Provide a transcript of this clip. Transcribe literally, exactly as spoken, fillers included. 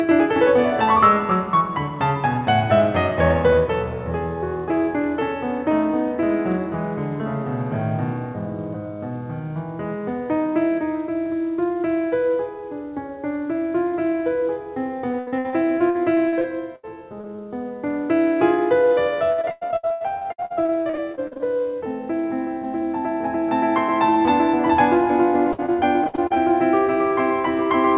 (no speech)